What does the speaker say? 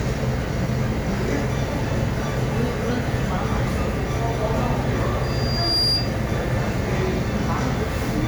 (no speech)